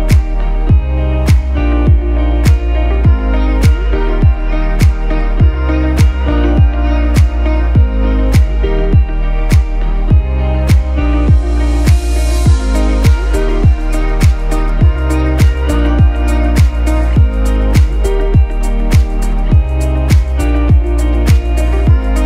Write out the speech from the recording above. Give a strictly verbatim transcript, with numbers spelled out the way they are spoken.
(no speech)